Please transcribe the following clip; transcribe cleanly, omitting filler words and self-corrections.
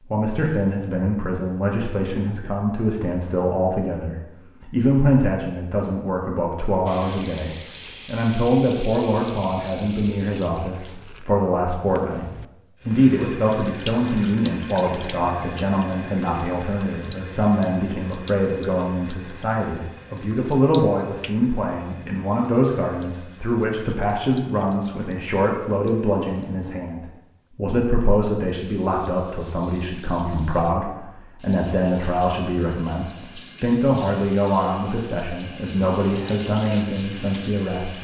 While Mr. Finn has been in prison, legislation has come to a standstill altogether. Even Plantagenet doesn't work above 12 hours a day, and I'm told that poor Lord Fawn hasn't been near his office for the last fortnight. Indeed, it was felt to be so inconvenient while it was thought that gentlemen had not the alternative, that some men became afraid of going into society. A beautiful little boy was seen playing in one of those gardens through which the passage runs with a short, loaded bludgeon in his hand. Was it proposed that they should be locked up till somebody should come from Prague, and that then the trial should be recommenced? Things will hardly go on with the session, as nobody has done anything since the arrest,